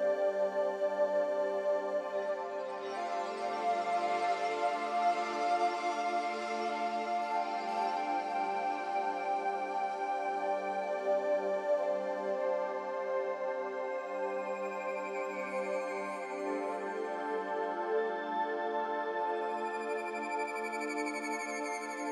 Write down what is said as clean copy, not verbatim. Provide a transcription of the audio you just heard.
(no speech)